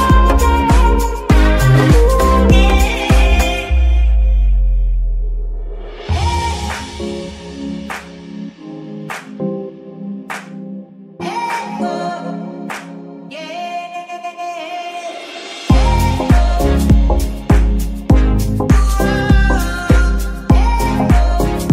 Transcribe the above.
(no speech)